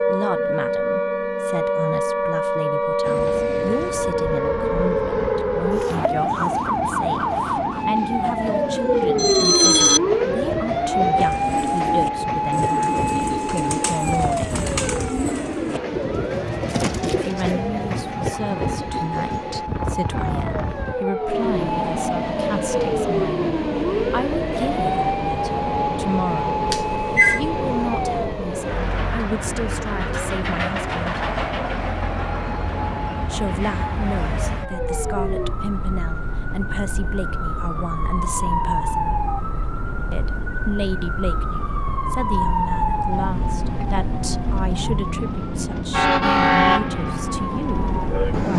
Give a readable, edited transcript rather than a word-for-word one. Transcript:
"Lud, madam," said honest, bluff Lady Portarns, "you're sitting in a convent won't keep your husband safe, and you have your children to consider. They are too young to be dosed with any premature mourning. If you render me useful service tonight, citoyenne," he replied with a sarcastic smile, "I will give you that letter tomorrow. If you will not help me, sir, I would still strive to save my husband. Chauvelin knows that the Scarlet Pimpernel and Percy Blakeney are one and the same person." "Lady Blakeney," said the young man at last, "that I should attribute such motives to you.